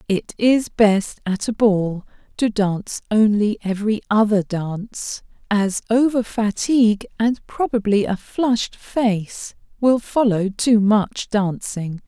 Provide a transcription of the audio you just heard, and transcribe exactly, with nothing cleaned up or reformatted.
It is best at a ball to dance only every other dance, as over-fatigue and probably a flushed face will follow too much dancing.